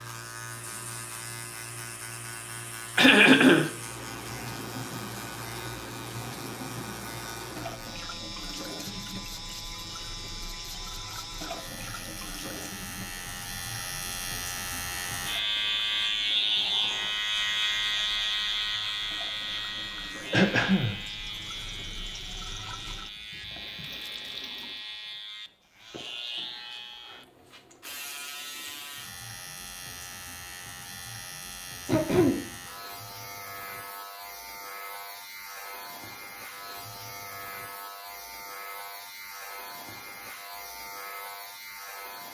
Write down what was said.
(no speech)